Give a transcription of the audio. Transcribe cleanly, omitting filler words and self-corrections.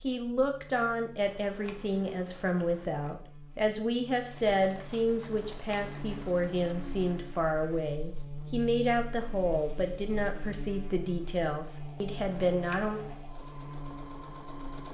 He looked on at everything as from without. As we have said, things which passed before him seemed far away. He made out the whole, but did not perceive the details. It had been not only